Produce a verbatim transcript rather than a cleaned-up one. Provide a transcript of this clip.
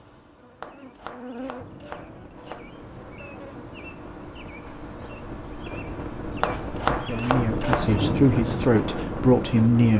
Garnier passage through his throat brought him near